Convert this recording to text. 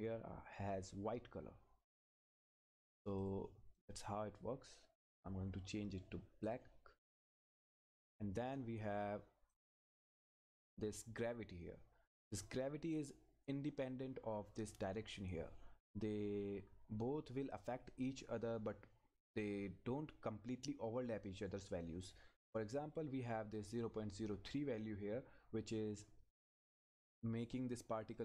here has white color. So that's how it works. I'm going to change it to black. And then we have this gravity here. This gravity is independent of this direction here. They both will affect each other, but they don't completely overlap each other's values. For example, we have this 0.03 value here, which is making this particle